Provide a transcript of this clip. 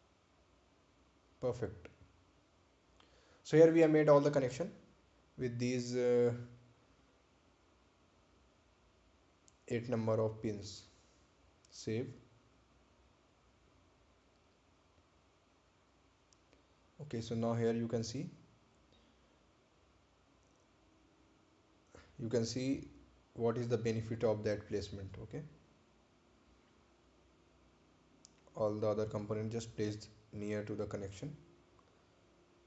Perfect. So here we have made all the connection with these 8 number of pins. Save. Okay, so now here you can see what is the benefit of that placement. Okay, all the other components just placed near to the connection.